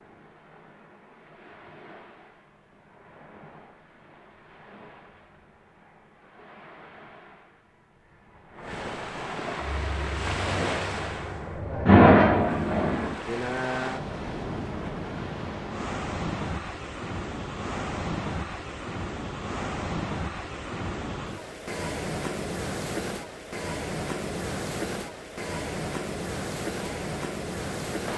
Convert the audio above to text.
(no speech)